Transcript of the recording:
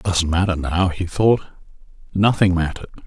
Doesn't matter now, he thought. Nothing mattered.